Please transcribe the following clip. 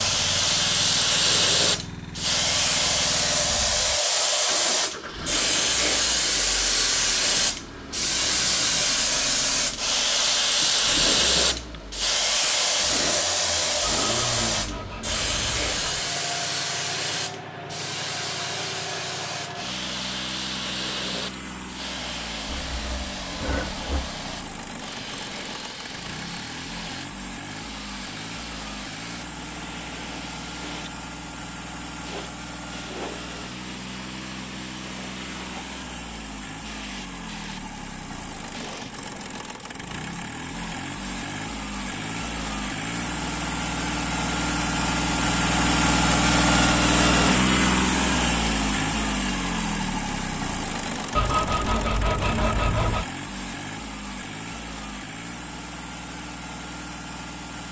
(no speech)